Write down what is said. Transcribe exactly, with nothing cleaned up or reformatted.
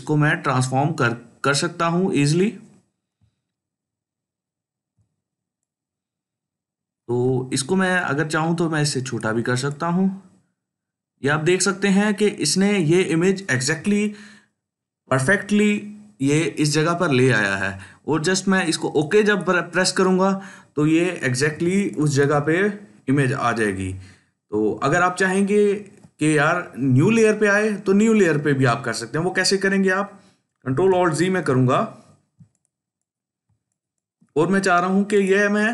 इसको मैं ट्रांसफॉर्म कर कर सकता हूं इजिली। तो इसको मैं अगर चाहूं तो मैं इससे छोटा भी कर सकता हूं। ये आप देख सकते हैं कि इसने ये इमेज एग्जैक्टली परफेक्टली ये इस जगह पर ले आया है। और जस्ट मैं इसको ओके जब प्रेस करूंगा तो ये एग्जैक्टली उस जगह पे इमेज आ जाएगी। तो अगर आप चाहेंगे कि यार न्यू लेयर पे आए तो न्यू लेयर पे भी आप कर सकते हैं। वो कैसे करेंगे आप, कंट्रोल ऑल्ट जी में करूंगा और मैं चाह रहा हूं कि यह मैं